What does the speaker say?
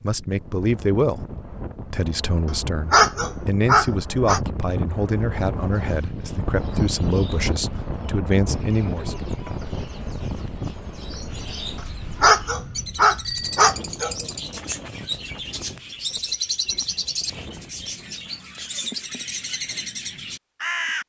must make believe they will." Teddy's tone was stern, and Nancy was too occupied in holding her hat on her head as they crept through some low bushes to advance any more slowly.